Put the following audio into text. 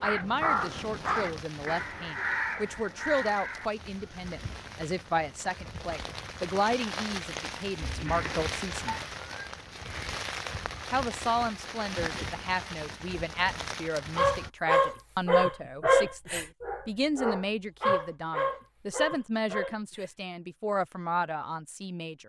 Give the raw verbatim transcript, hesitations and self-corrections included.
I admired the short trills in the left hand, which were trilled out quite independently, as if by a second player. The gliding ease of the cadence marked Dulcissimo. How the solemn splendors of the half-notes weave an atmosphere of mystic tragedy. On moto, sixth eighth, begins in the major key of the dominant. The seventh measure comes to a stand before a fermata on C major.